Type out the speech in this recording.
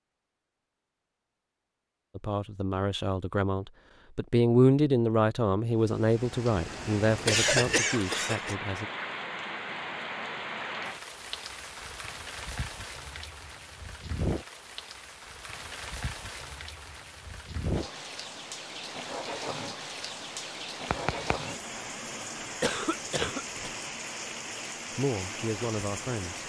the part of the Maréchal de Gramont, but being wounded in the right arm, he was unable to write, and therefore the Count de Guiche acted as a... More, he is one of our friends.